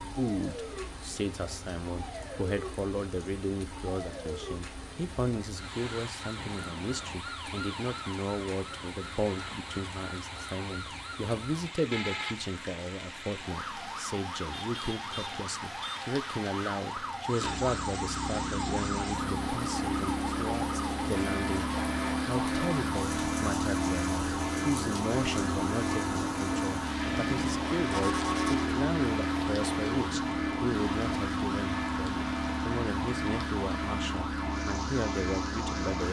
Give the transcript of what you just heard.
could sit as Simon, who had followed the reading with close attention. He found Mrs. Gilroy something of a mystery, and did not know what was the bond between her and Sir Simon. "You have visited in the kitchen for over a fortnight," said Jane, weeping copiously. Drinking aloud, she was struck by the startled young man with the passing towards the landing. How terrible, muttered Gemma, whose emotions were not taken under control. But Mrs. Gilroy stood crying with a force for which he would not have given credit. Simon and his nephew were ushered, and here they were greeted by the